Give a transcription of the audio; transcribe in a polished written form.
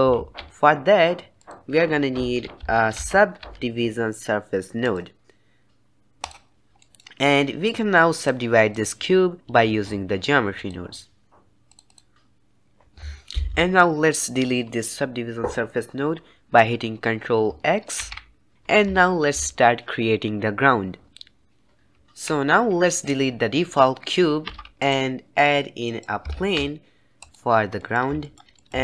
So for that we are gonna need a subdivision surface node, and we can now subdivide this cube by using the geometry nodes. And now let's delete this subdivision surface node by hitting Ctrl X, and now let's start creating the ground. So now let's delete the default cube and add in a plane for the ground.